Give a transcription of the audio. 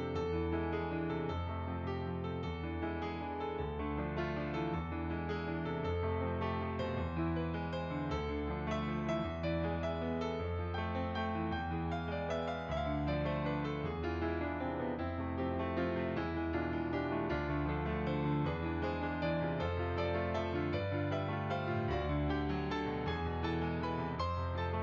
(no speech)